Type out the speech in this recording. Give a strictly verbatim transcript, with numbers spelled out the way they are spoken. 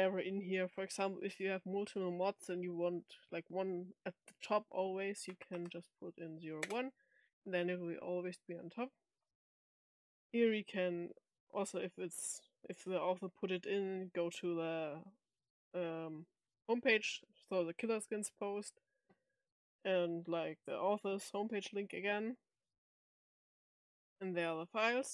in here. For example, if you have multiple mods and you want like one at the top always, you can just put in zero one, and then it will always be on top. Here you can also, if it's if the author put it in, go to the um, homepage, so the Killer Skins post, and like the author's homepage link again, and there are the files.